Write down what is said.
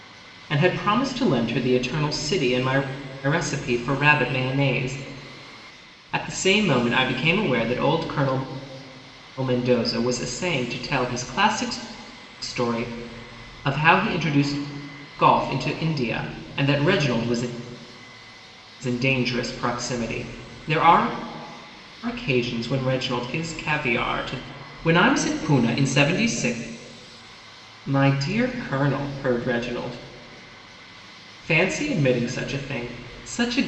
and had promised to lend her the Eternal City and my recipe for rabbit mayonnaise. At the same moment I became aware that old Colonel Mendoza was essaying to tell his classic story of how he introduced golf into India, and that Reginald was in dangerous proximity. There are occasions when Reginald gives caviar to... When I was at Pune in '76, my dear Colonel, heard Reginald. Fancy admitting such a thing. Such a